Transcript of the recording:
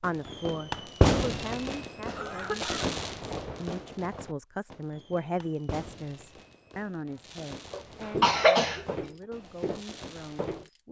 On the floor, people were pounding half-dozen in which Maxwell's customers were heavy investors. Down on his head, and a little golden throne